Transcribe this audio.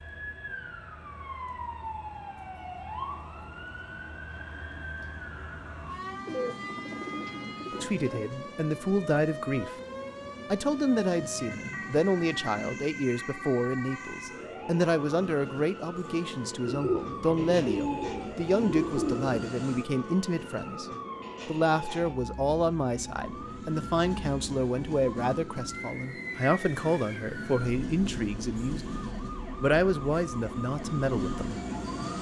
Treated him, and the fool died of grief. I told him that I had sinned, then only a child, 8 years before in Naples, and that I was under great obligations to his uncle, Don Lelio. The young duke was delighted, and we became intimate friends. The laughter was all on my side, and the fine counselor went away rather crestfallen. I often called on her, for her intrigues amused me, but I was wise enough not to meddle with them.